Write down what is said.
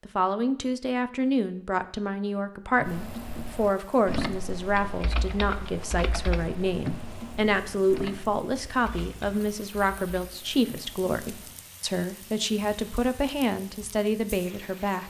The following Tuesday afternoon brought to my New York apartment, for of course Mrs. Raffles did not give Sykes her right name, an absolutely faultless copy of Mrs. Rockerbilt's chiefest glory. It was her that she had to put up a hand to steady the babe at her back,